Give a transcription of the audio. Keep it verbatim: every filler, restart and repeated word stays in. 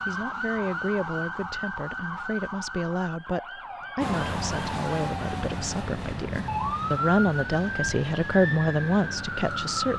He's not very agreeable or good-tempered. I'm afraid it must be allowed, but I'd not have sent him away without a bit of supper, my dear. The run on the delicacy had occurred more than once to catch a certain